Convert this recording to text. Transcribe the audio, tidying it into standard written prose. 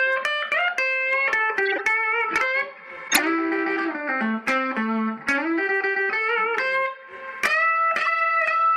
(no speech)